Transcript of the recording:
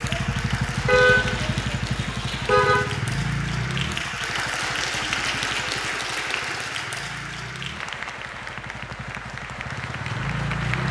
(no speech)